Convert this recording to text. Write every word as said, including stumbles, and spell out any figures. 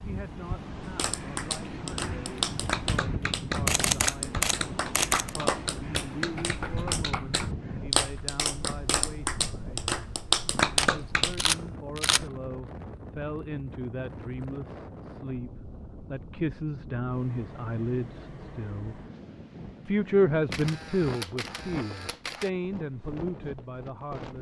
He had not had a lifetime from his father's eyes, but he really for a moment he lay down by the wayside, and his burden for a pillow fell into that dreamless sleep that kisses down his eyelids still. Future has been filled with fear, stained and polluted by the heartless